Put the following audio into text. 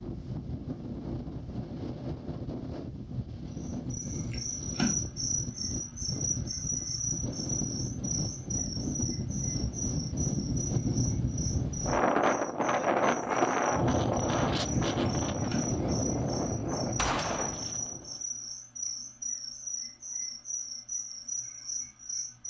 (no speech)